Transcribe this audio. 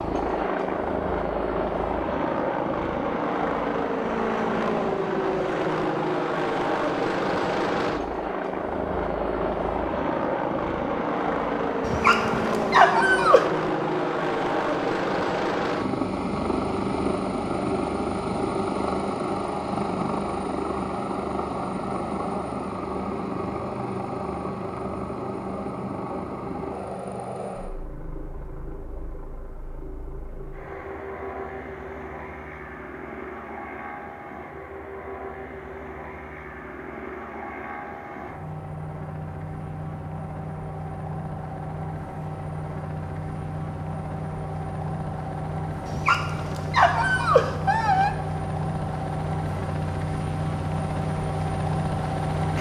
(no speech)